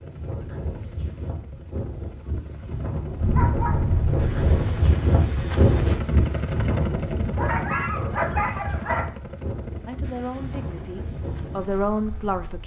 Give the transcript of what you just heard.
To their own dignity, of their own glorification.